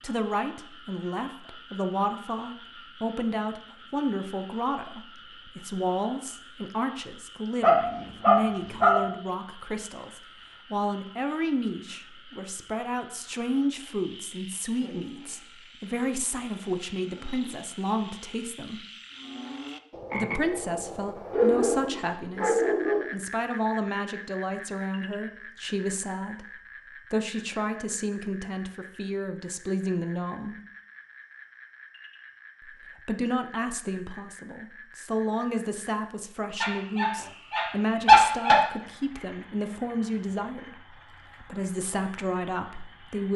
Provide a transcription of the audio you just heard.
To the right and left of the waterfall opened out a wonderful grotto, its walls and arches glittering with many-colored rock crystals, while in every niche were spread out strange fruits and sweetmeats, the very sight of which made the princess long to taste them. But the princess felt no such happiness. In spite of all the magic delights around her, she was sad, though she tried to seem content for fear of displeasing the gnome. But do not ask the impossible. So long as the sap was fresh in the roots, the magic stuff could keep them in the forms you desired. But as the sap dried up, they